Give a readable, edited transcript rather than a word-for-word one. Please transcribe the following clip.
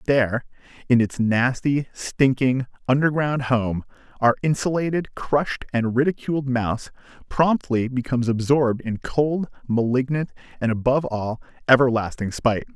There, in its nasty, stinking, underground home, our insulated, crushed, and ridiculed mouse promptly becomes absorbed in cold, malignant, and above all, everlasting spite.